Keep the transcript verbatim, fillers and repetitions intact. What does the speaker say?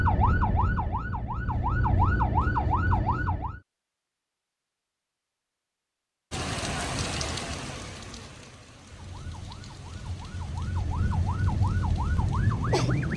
(no speech)